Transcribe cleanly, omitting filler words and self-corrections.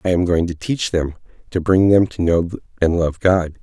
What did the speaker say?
I am going to teach them, to bring them to know and love God.